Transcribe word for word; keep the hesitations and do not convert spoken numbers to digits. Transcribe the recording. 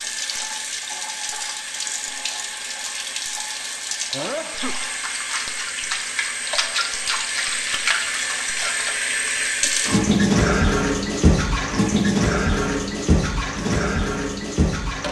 Huh?